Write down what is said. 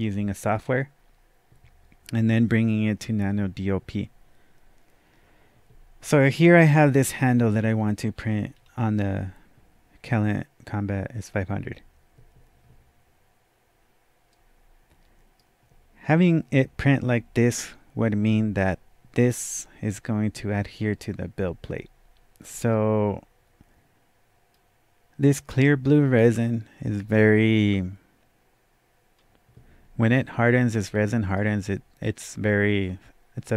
using a software, and then bringing it to NanoDOP. So here I have this handle that I want to print on the Kellant Combat S500. Having it print like this would mean that this is going to adhere to the build plate. So this clear blue resin is when it hardens, this resin hardens, it's a